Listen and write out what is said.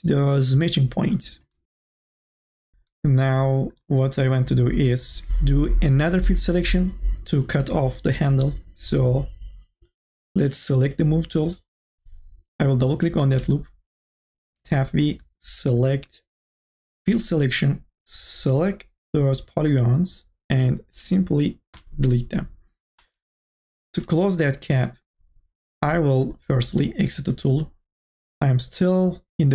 the smithing point. Now what I want to do is do another field selection to cut off the handle. So let's select the move tool. I will double click on that loop. Tab V, select field selection, select those polygons and simply delete them. To close that cap, I will firstly exit the tool. I am still in the